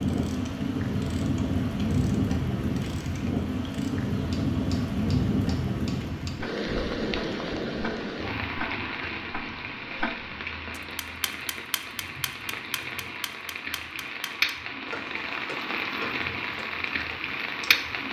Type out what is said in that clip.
(no speech)